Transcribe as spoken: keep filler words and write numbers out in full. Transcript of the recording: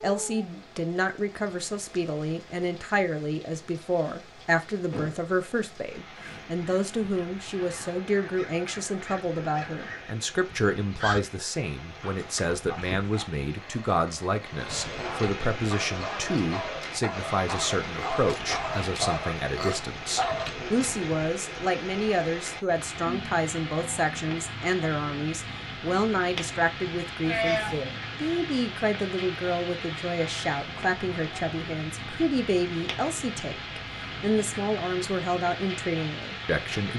Elsie did not recover so speedily and entirely as before after the birth of her first babe, and those to whom she was so dear grew anxious and troubled about her. And Scripture implies the same when it says that man was made to God's likeness, for the preposition to signifies a certain approach, as of something at a distance. Lucy was, like many others who had strong ties in both sections and their armies, well nigh distracted with grief and fear. "Baby!" cried the little girl with a joyous shout, clapping her chubby hands. "Pretty baby! Elsie take!" And the small arms were held out entreatingly. Objection